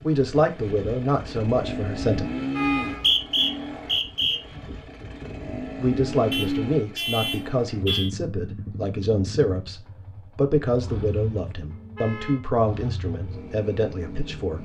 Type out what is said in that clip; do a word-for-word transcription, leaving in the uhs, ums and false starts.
We dislike the widow not so much for her sentiment. We dislike Mister Meeks not because he was insipid, like his own syrups, but because the widow loved him. Some two-pronged instrument, evidently a pitchfork,